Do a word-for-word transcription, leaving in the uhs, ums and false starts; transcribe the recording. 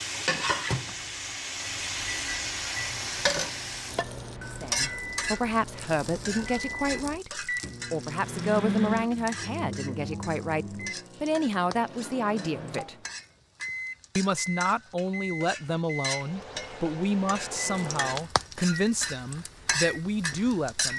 Or perhaps Herbert didn't get it quite right. Or perhaps the girl with the meringue in her hair didn't get it quite right. But anyhow, that was the idea of it. We must not only let them alone, but we must somehow convince them that we do let them